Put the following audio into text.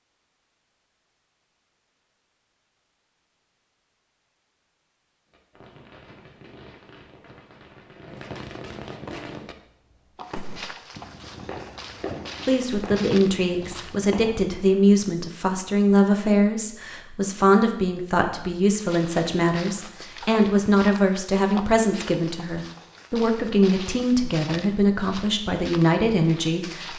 Pleased with little intrigues, was addicted to the amusement of fostering love affairs, was fond of being thought to be useful in such matters, and was not averse to having presents given to her. The work of getting a team together had been accomplished by the united energy